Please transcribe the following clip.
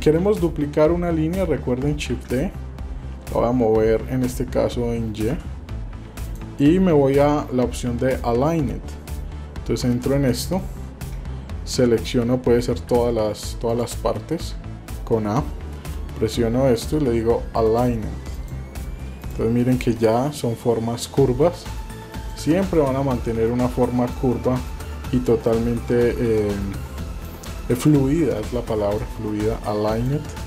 Queremos duplicar una línea, recuerden Shift D, la voy a mover en este caso en Y y me voy a la opción de Align It. Entonces entro en esto, selecciono, puede ser todas las partes con A, presiono esto y le digo Align It. Entonces miren que ya son formas curvas, siempre van a mantener una forma curva y totalmente fluida, es la palabra, fluida, Align It.